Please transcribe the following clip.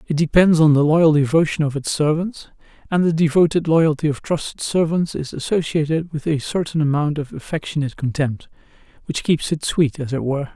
It depends on the loyal devotion of its servants, and the devoted loyalty of trusted servants is associated with a certain amount of affectionate contempt, which keeps it sweet, as it were.